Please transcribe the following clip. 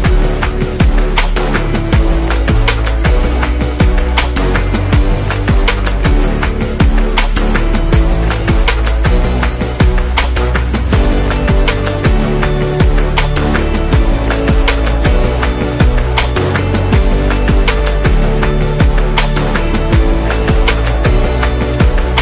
(no speech)